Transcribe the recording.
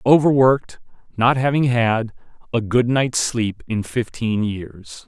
overworked, not having had a good night's sleep in 15 years.